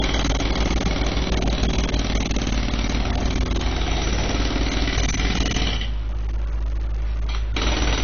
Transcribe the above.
(no speech)